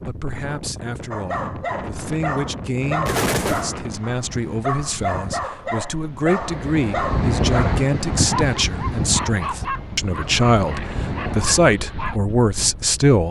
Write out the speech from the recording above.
But perhaps, after all, the thing which gained his mastery over his fellows was to a great degree his gigantic stature and strength. Of a child, the sight, or worse still,